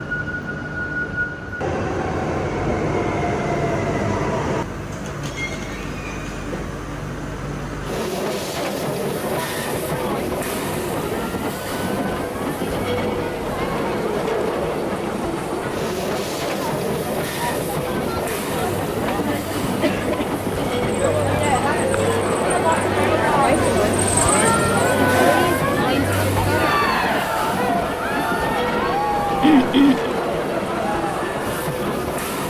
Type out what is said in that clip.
(no speech)